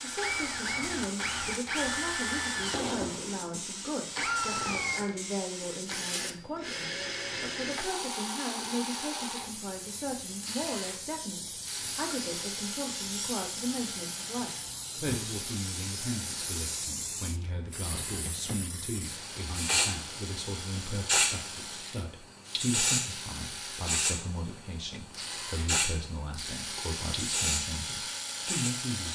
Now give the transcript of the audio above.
Success meaning is of course not immediately defined allowance of goods, definite and invariable in kind and quantity, but for the purpose in hand it may be taken to comprise a certain, more or less definite, aggregate of consumption required for the maintenance of life. Suppose walking with independence, for instance, when you heard the glass door swing to behind the back with a sort of imperfect stud. Do you simplify by the step of modification of your personal asset caused by these small changes? Do you make